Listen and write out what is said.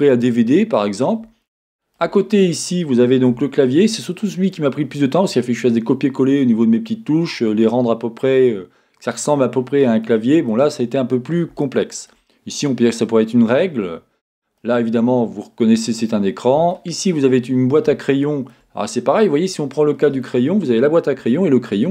un DVD par exemple. À côté ici, vous avez donc le clavier. C'est surtout celui qui m'a pris le plus de temps, parce qu'il a fait que je fasse des copier-coller au niveau de mes petites touches, les rendre à peu près, que ça ressemble à peu près à un clavier. Bon là, ça a été un peu plus complexe. Ici, on peut dire que ça pourrait être une règle. Là, évidemment, vous reconnaissez, c'est un écran. Ici, vous avez une boîte à crayon. Alors c'est pareil, vous voyez, si on prend le cas du crayon, vous avez la boîte à crayon et le crayon.